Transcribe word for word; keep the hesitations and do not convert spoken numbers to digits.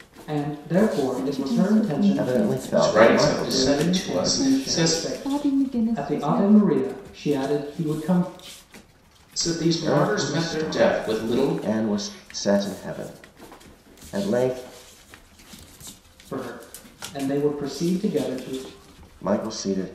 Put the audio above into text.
And therefore, it was her intention evidently felt right, so descended to us. Says, at the Ave Maria, she added, he would come. So these martyrs met their death with little, and was set in heaven. At length, for her, and they would proceed together to. Michael seated